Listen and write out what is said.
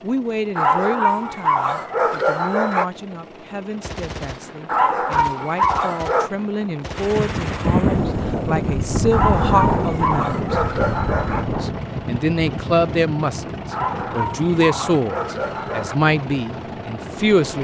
We waited a very long time, with the moon marching up heaven steadfastly, and the white fog trembling in chords and columns like a silver harp of the mountains. And then they clubbed their muskets, or drew their swords, as might be, and furiously